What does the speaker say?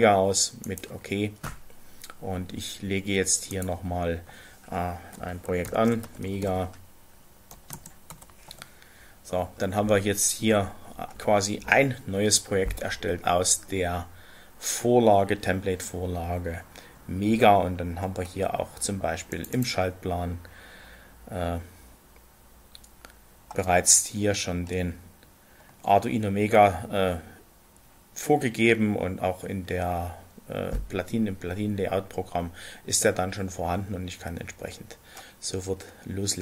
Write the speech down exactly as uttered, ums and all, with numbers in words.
aus mit OK. Und ich lege jetzt hier nochmal äh, ein Projekt an. Mega. So, dann haben wir jetzt hier quasi ein neues Projekt erstellt aus der Vorlage, Template-Vorlage Mega. Und dann haben wir hier auch zum Beispiel im Schaltplan äh, bereits hier schon den Arduino Mega äh, vorgegeben, und auch in der äh, Platine, im Platinen-Layout-Programm ist er dann schon vorhanden, und ich kann entsprechend sofort loslegen.